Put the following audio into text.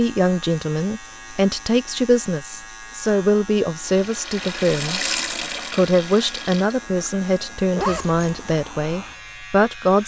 young gentleman and takes to business, so will be of service to the firm. Could have wished another person had turned his mind that way, but God